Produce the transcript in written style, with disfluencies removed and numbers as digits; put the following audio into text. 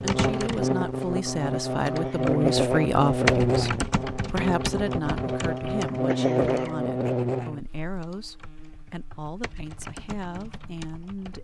and Sheila was not fully satisfied with the boy's free offerings. Perhaps it had not occurred to him what she really wanted: bow and arrows, and all the paints I have, and